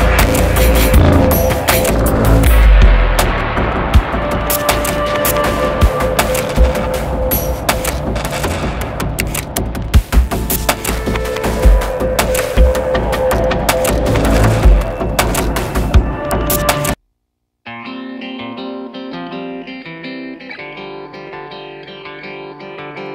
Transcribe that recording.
(no speech)